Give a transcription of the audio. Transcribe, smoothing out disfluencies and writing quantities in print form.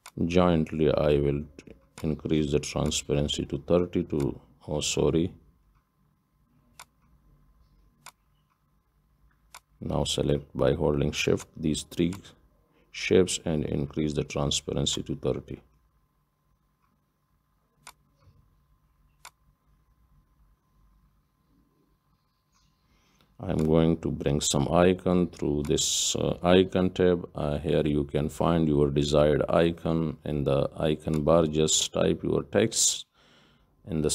Jointly, I will increase the transparency to 32. Oh, sorry. Now select by holding shift these 3 shapes and increase the transparency to 30. I'm going to bring some icon through this icon tab. Here you can find your desired icon. In the icon bar, just type your text in the